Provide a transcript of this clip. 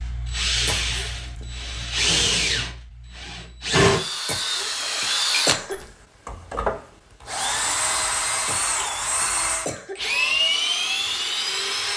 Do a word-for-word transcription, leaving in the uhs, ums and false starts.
(no speech)